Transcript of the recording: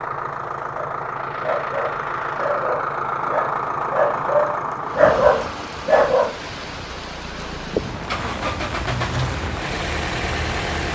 (no speech)